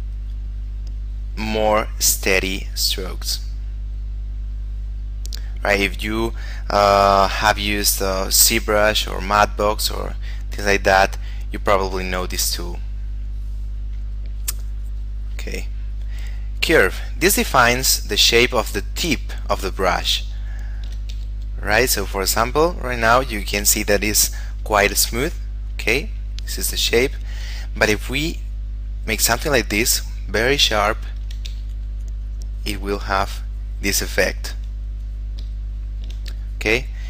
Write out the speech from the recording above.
more steady strokes. Right? If you have used ZBrush or Matbox or things like that, you probably know this tool. Okay. Curve. This defines the shape of the tip of the brush. Right? So for example, right now you can see that it's quite smooth. Okay, this is the shape. But if we make something like this, very sharp, it will have this effect. Okay,